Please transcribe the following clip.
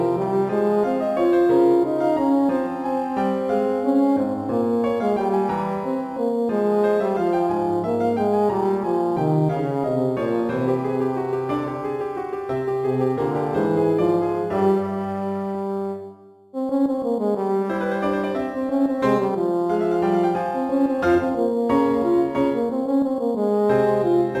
(no speech)